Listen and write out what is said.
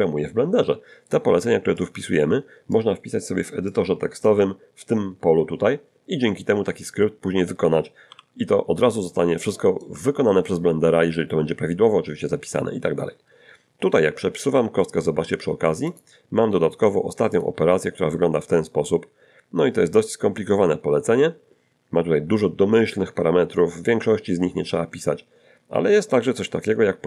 programuje w Blenderze. Te polecenia, które tu wpisujemy, można wpisać sobie w edytorze tekstowym, w tym polu tutaj i dzięki temu taki skrypt później wykonać i to od razu zostanie wszystko wykonane przez Blendera, jeżeli to będzie prawidłowo oczywiście zapisane i tak dalej. Tutaj jak przesuwam kostkę, zobaczcie przy okazji, mam dodatkowo ostatnią operację, która wygląda w ten sposób. No i to jest dość skomplikowane polecenie. Ma tutaj dużo domyślnych parametrów, w większości z nich nie trzeba pisać. Ale jest także coś takiego jak